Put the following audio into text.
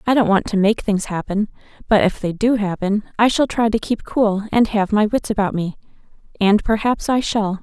I don't want to make things happen, but if they do happen, I shall try to keep cool and have my wits about me. And perhaps I shall.